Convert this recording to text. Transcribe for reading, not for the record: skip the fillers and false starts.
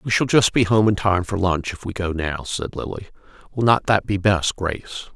"We shall just be home in time for lunch if we go now," said Lily. "Will not that be best, Grace?"